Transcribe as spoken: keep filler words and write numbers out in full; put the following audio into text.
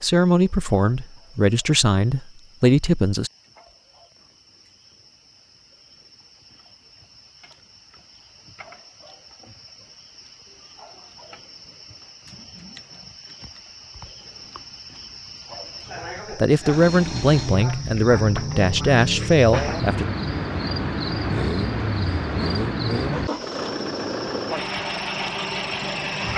Ceremony performed. Register signed. Lady Tippins. That if the Reverend blank blank and the Reverend dash dash fail after